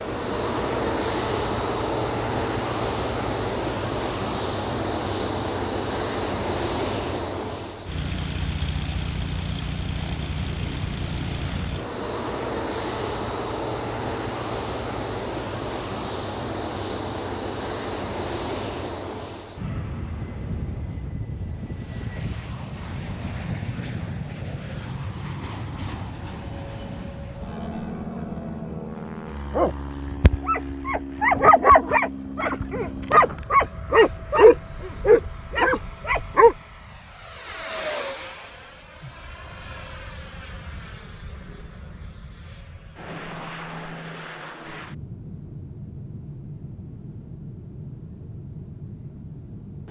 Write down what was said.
(no speech)